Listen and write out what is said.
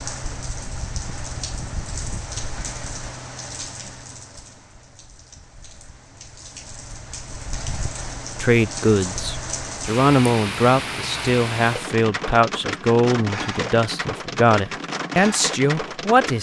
Trade goods. Geronimo dropped the still half-filled pouch of gold into the dust and forgot it. And still, what is